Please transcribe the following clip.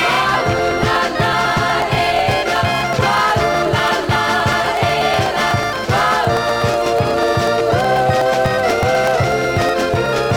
(no speech)